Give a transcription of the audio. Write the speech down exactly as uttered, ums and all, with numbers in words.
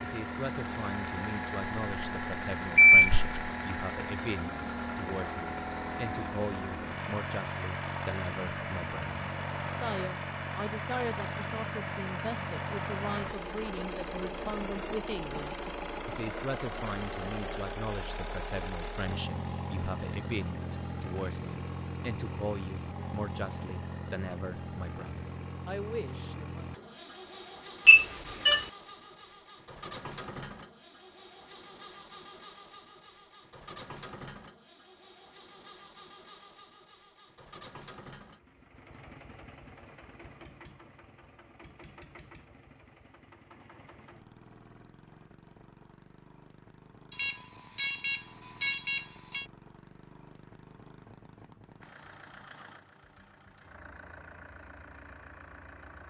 It is gratifying to me to acknowledge the fraternal friendship you have evinced towards me, and to call you more justly than ever my brother. Sire, I desire that this office be invested with the right of breeding the correspondence with England. It is gratifying to me to acknowledge the fraternal friendship you have evinced towards me, and to call you more justly than ever my brother. I wish you